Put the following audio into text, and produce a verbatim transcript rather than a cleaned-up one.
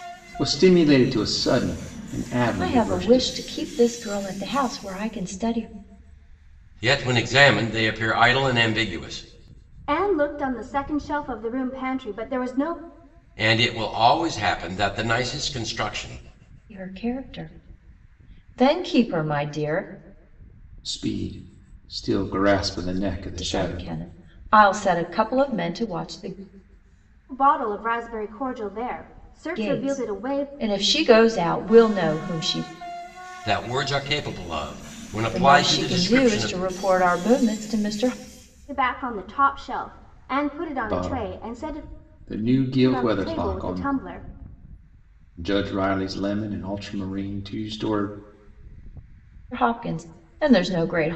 was stimulated to a sudden and admirable I have a wish to keep this girl at the house where I can study. Yet when examined, they appear idle and ambiguous. Anne looked on the second shelf of the room pantry, but there was no... And it will always happen that the nicest construction... Your character. Then keep her, my dear. Speed, still grasping the neck of the shadow. Kenneth. I'll set a couple of men to watch the... bottle of raspberry cordial there. Search revealed it away. And if she goes out, we'll know whom she... That words are capable of, when applied to the description of... What she can do is to report our movements to Mister... Back on the top shelf, and put it on Bob. a tray, and set it... The new gilt weather clock on the tumbler. Judge Riley's lemon and ultramarine two-story... Hopkins, and there's no great